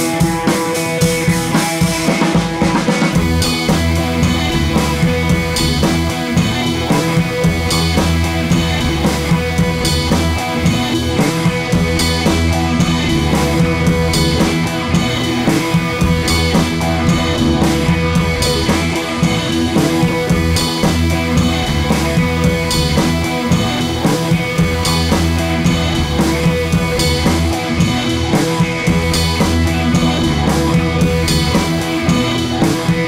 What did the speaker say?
(no speech)